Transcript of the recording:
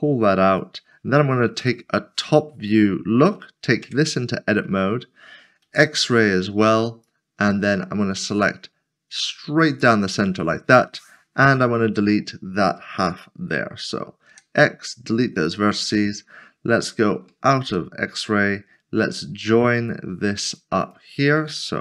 pull that out. And then I'm going to take a top view look, take this into edit mode, X-ray as well, and then I'm going to select straight down the center like that, and I'm going to delete that half there. So X, delete those vertices. Let's go out of X-ray. Let's join this up here. So